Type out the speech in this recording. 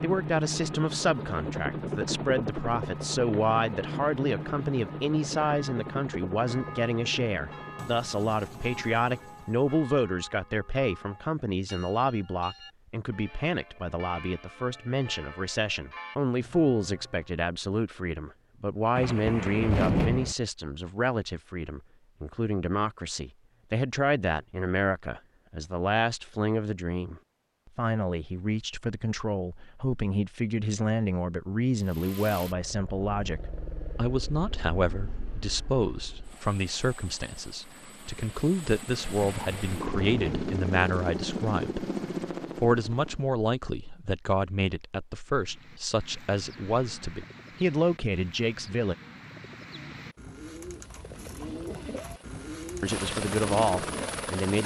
They worked out a system of subcontracts that spread the profits so wide that hardly a company of any size in the country wasn't getting a share. Thus, a lot of patriotic, noble voters got their pay from companies in the lobby block and could be panicked by the lobby at the first mention of recession. Only fools expected absolute freedom, but wise men dreamed up many systems of relative freedom, including democracy. They had tried that in America as the last fling of the dream. Finally, he reached for the control, hoping he'd figured his landing orbit reasonably well by simple logic. I was not, however, disposed, from these circumstances, to conclude that this world had been created in the manner I described, for it is much more likely that God made it at the first such as it was to be. He had located Jake's village. It was for the good of all, and they made